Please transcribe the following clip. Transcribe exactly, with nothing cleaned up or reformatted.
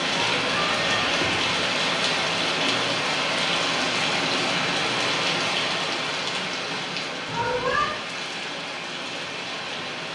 (no speech)